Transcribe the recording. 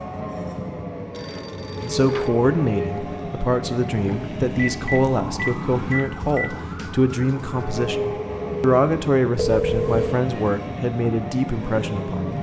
So coordinating the parts of the dream that these coalesce to a coherent whole, to a dream composition. The derogatory reception of my friend's work had made a deep impression upon me.